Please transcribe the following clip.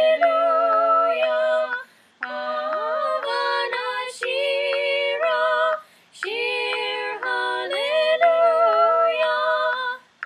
(no speech)